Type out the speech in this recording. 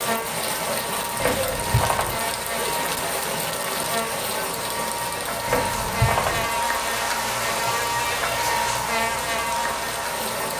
(no speech)